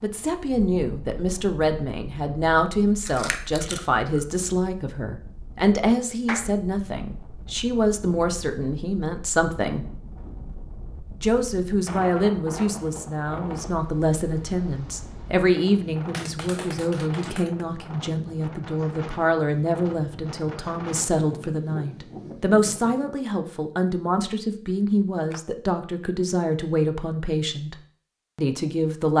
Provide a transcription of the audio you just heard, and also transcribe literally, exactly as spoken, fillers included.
But Sepia knew that Mister Redmain had now to himself justified his dislike of her, and as he said nothing, she was the more certain he meant something. Joseph, whose violin was useless now, was not the less in attendance. Every evening when his work was over, he came knocking gently at the door of the parlor and never left until Tom was settled for the night. The most silently helpful, undemonstrative being he was that doctor could desire to wait upon patient, to give the